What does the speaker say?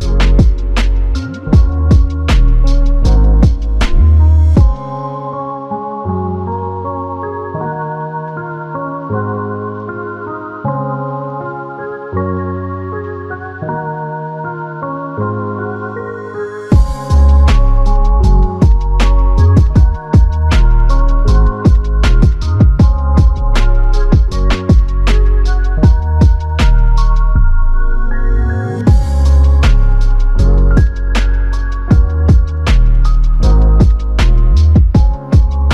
(no speech)